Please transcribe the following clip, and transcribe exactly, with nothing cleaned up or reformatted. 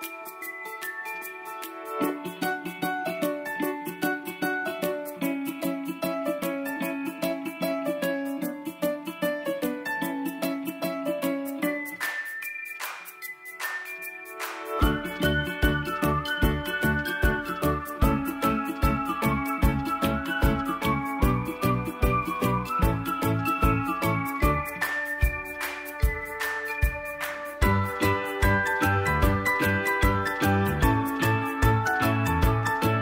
(no speech)